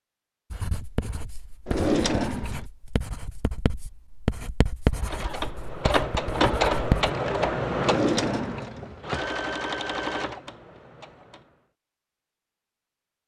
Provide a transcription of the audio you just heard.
(no speech)